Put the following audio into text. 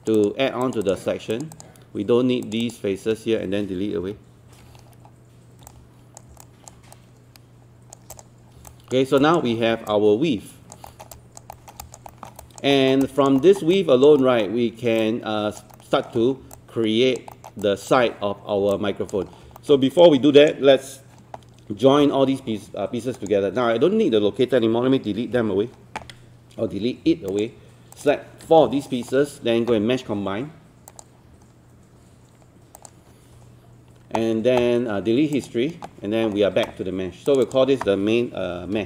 to add on to the section. We don't need these faces here, and then delete away. Okay, so now we have our weave. And from this weave alone, right, we can start to create the side of our microphone. So before we do that, let's join all these pieces together. Now I don't need the locator anymore. Let me delete them away, or delete it away. Select 4 of these pieces, then go and mesh combine. And then delete history, and then we are back to the mesh. So we'll call this the main mesh.